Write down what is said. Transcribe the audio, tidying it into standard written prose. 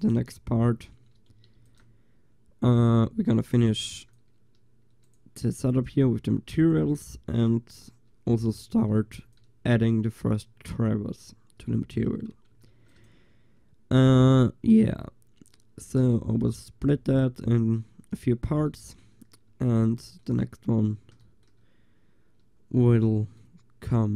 the next part. We're gonna finish the setup here with the materials and also start adding the first drivers to the material. Yeah, so I will split that in a few parts, and the next one will come